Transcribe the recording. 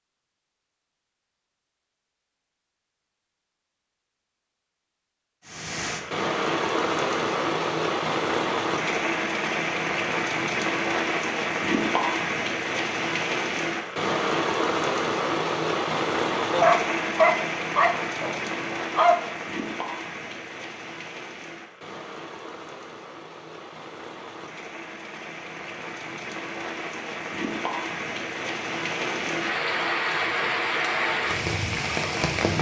(no speech)